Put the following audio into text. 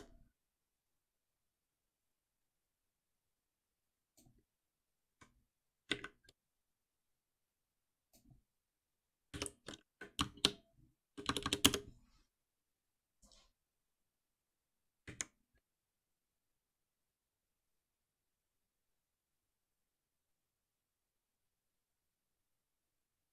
(no speech)